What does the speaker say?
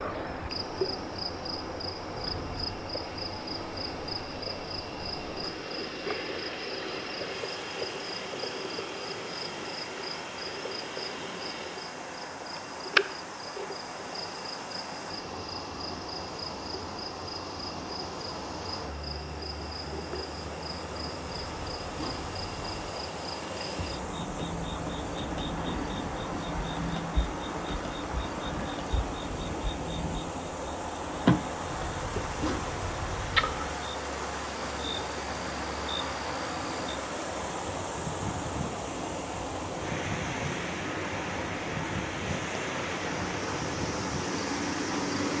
(no speech)